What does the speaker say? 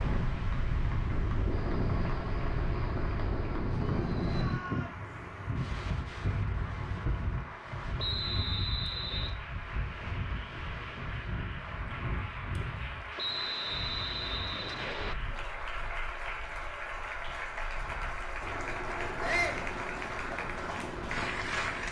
(no speech)